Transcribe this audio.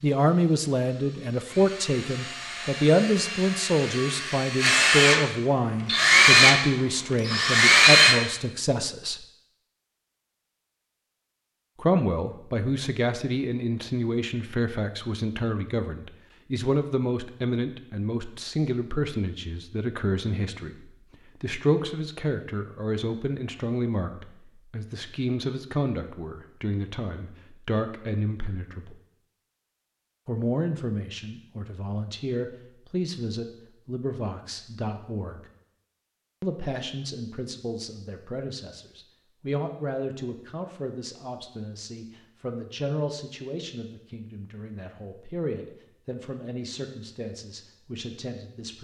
The army was landed and a fort taken, but the undisciplined soldiers, finding store of wine, could not be restrained from the utmost excesses. Cromwell, by whose sagacity and insinuation Fairfax was entirely governed, is one of the most eminent and most singular personages that occurs in history. The strokes of his character are as open and strongly marked as the schemes of his conduct were, during the time, dark and impenetrable. For more information or to volunteer, please visit LibriVox.org. The passions and principles of their predecessors, we ought rather to account for this obstinacy from the general situation of the kingdom during that whole period than from any circumstances which attended this